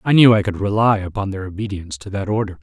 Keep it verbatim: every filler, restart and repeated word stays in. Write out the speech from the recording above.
I knew I could rely upon their obedience to that order.